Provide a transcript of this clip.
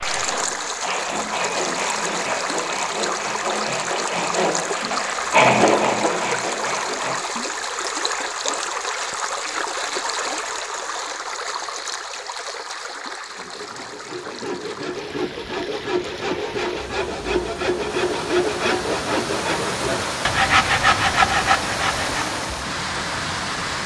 (no speech)